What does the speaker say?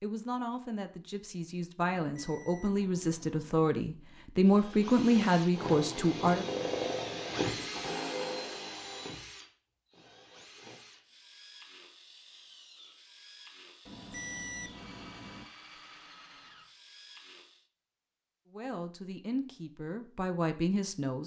It was not often that the gypsies used violence or openly resisted authority. They more frequently had recourse to art. Well to the innkeeper by wiping his nose.